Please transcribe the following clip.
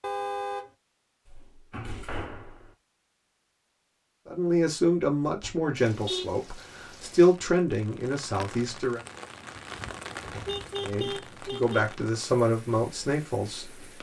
Suddenly assumed a much more gentle slope, still trending in a southeast direction. Okay, go back to the summit of Mount Snæfell's.